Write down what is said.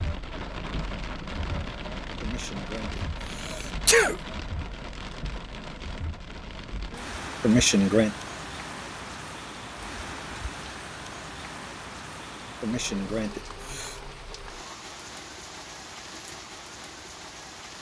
Permission granted. Permission granted. Permission granted.